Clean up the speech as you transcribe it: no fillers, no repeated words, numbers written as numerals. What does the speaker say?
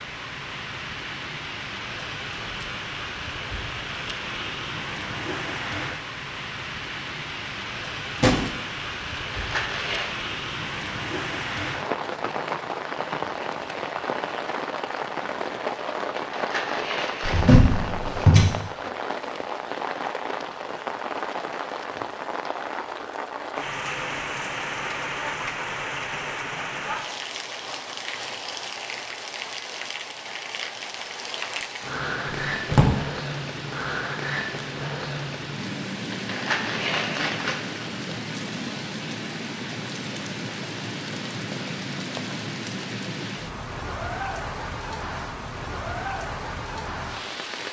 (no speech)